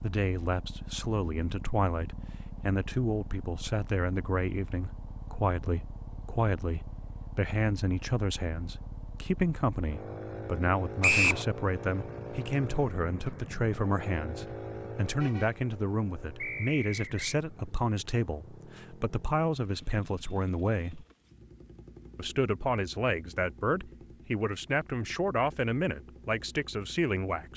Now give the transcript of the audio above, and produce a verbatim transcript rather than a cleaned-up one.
The day lapsed slowly into twilight, and the two old people sat there in the gray evening, quietly, quietly, their hands in each other's hands, keeping company, but now with nothing to separate them. He came toward her and took the tray from her hands, and turning back into the room with it, made as if to set it upon his table, but the piles of his pamphlets were in the way. "Stood upon his legs, that bird. He would have snapped 'em short off in a minute, like sticks of sealing wax."